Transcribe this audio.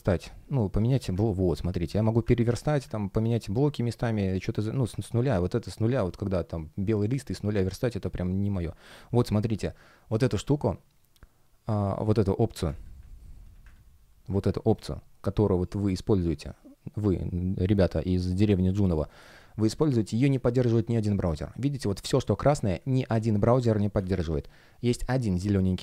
поменять, вот, смотрите, я могу переверстать, там, поменять блоки местами, что-то, с нуля, вот это с нуля, вот когда там белый лист и с нуля верстать, это прям не мое. Вот, смотрите, вот эту штуку, вот эту опцию, которую вот вы используете, вы, ребята из деревни Джуново, вы используете, ее не поддерживает ни один браузер. Видите, вот все, что красное, ни один браузер не поддерживает. Есть один зелененький